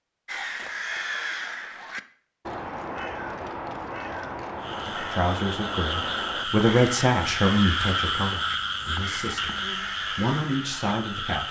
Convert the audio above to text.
Trousers of gray, with a red sash her own touch of color, and his sister, one on each side of the couch.